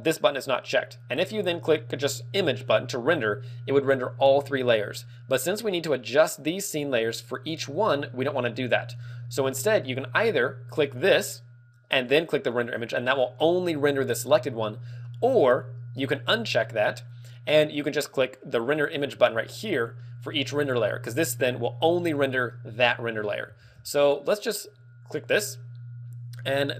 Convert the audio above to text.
this button is not checked. And if you then click just image button to render, it would render all 3 layers. But since we need to adjust these scene layers for each one, we don't want to do that. So instead, you can either click this and then click the render image, and that will only render the selected one, or you can uncheck that and you can just click the render image button right here for each render layer, because this then will only render that render layer. So let's just click this, and